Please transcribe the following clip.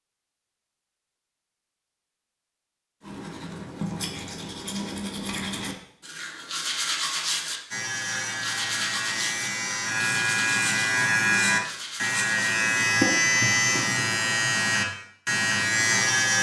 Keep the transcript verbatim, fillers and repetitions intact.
(no speech)